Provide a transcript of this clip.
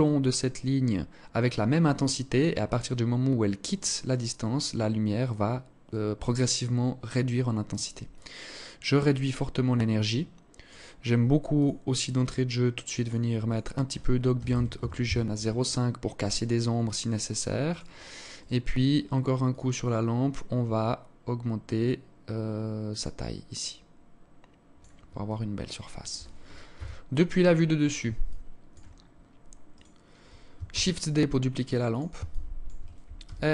long de cette ligne avec la même intensité, et à partir du moment où elle quitte la distance, la lumière va progressivement réduire en intensité. Je réduis fortement l'énergie. J'aime beaucoup aussi d'entrée de jeu tout de suite venir mettre un petit peu d'Ambient Occlusion à 0,5 pour casser des ombres si nécessaire. Et puis encore un coup sur la lampe, on va augmenter sa taille ici pour avoir une belle surface. Depuis la vue de dessus, Shift D pour dupliquer la lampe.